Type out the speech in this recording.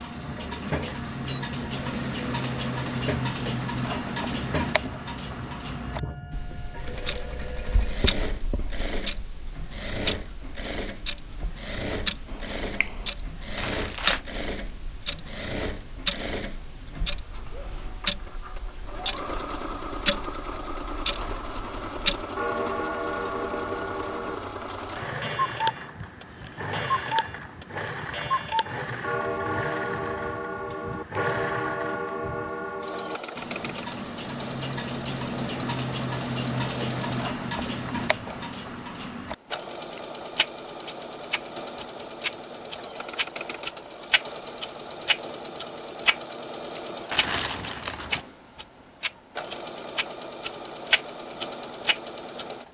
(no speech)